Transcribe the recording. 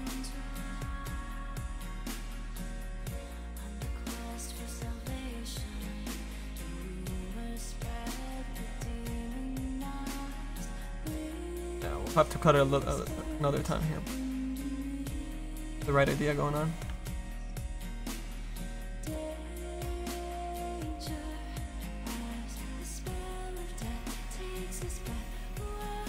We'll have to cut it another time here. The right idea going on.